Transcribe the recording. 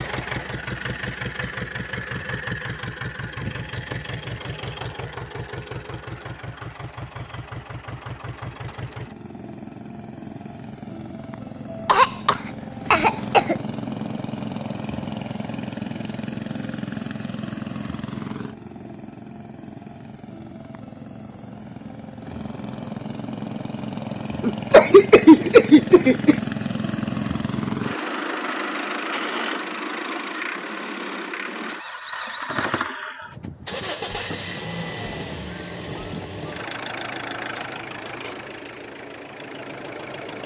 (no speech)